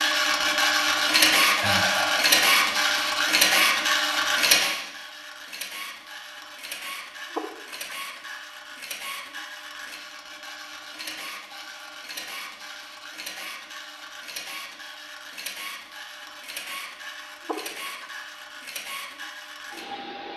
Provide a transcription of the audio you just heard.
(no speech)